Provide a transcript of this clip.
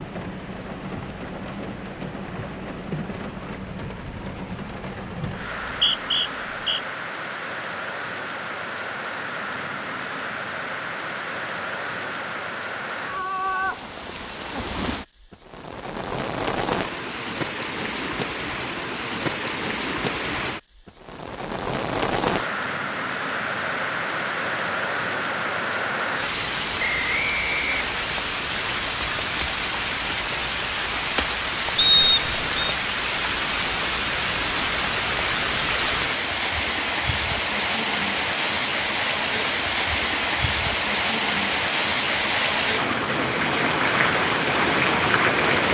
(no speech)